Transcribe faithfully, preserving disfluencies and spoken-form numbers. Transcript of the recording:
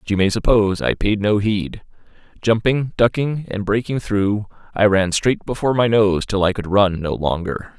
You may suppose I paid no heed. Jumping, ducking, and breaking through, I ran straight before my nose till I could run no longer.